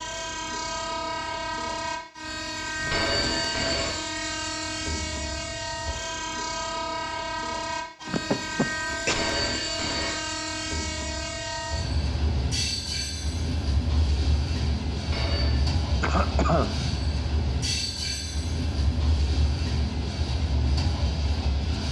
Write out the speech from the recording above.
(no speech)